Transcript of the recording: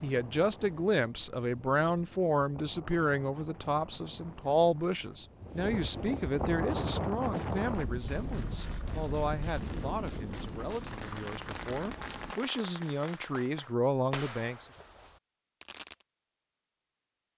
He had just a glimpse of a brown form disappearing over the tops of some tall bushes. "Now you speak of it, there is a strong family resemblance, although I hadn't thought of him as a relative of yours before. Bushes and young trees grow along the banks